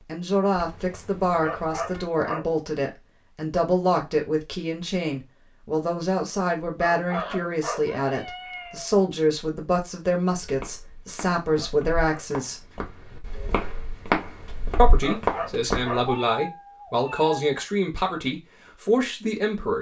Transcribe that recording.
Enjolras fixed the bar across the door and bolted it, and double locked it with key and chain, while those outside were battering furiously at it, the soldiers with the butts of their muskets, the sappers with their axes. "Property," says M. Laboulaye, "while causing extreme poverty, forced the Emperor